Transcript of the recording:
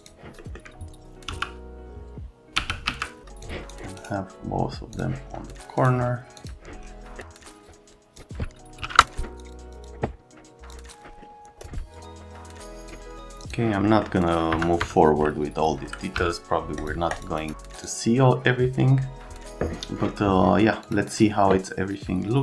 Have both of them on the corner. Okay, I'm not gonna move forward with all these details. Probably we're not going to see everything, but yeah, let's see how everything looks.